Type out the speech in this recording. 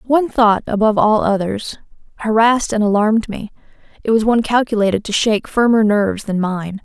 One thought, above all others, harassed and alarmed me. It was one calculated to shake firmer nerves than mine.